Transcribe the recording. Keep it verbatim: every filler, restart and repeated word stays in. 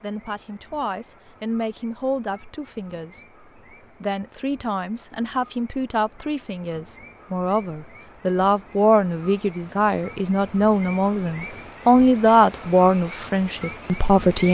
then pat him twice and make him hold up two fingers. Then three times and have him put up three fingers. Moreover, the love born of eager desire is not known among them, only that born of friendship and poverty